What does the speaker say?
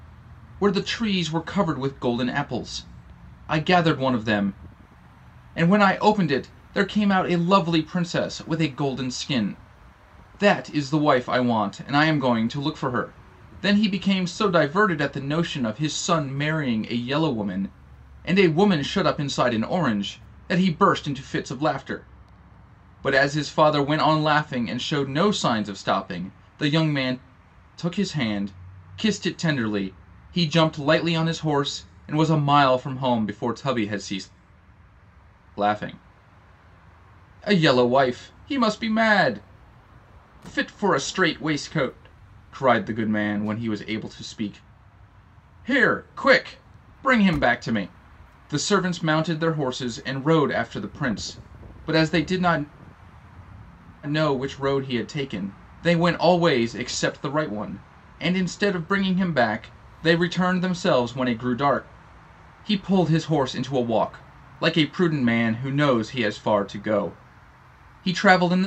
where the trees were covered with golden apples. I gathered one of them, and when I opened it, there came out a lovely princess with a golden skin. That is the wife I want, and I am going to look for her." Then he became so diverted at the notion of his son marrying a yellow woman, and a woman shut up inside an orange, that he burst into fits of laughter. But as his father went on laughing and showed no signs of stopping, the young man took his hand, kissed it tenderly, he jumped lightly on his horse, and was a mile from home before Tubby had ceased laughing. "A yellow wife! He must be mad! Fit for a strait waistcoat!" cried the good man when he was able to speak. "Here, quick! Bring him back to me." The servants mounted their horses and rode after the prince, but as they did not know which road he had taken, they went all ways except the right one, and instead of bringing him back, they returned themselves when it grew dark. He pulled his horse into a walk, like a prudent man who knows he has far to go. He traveled in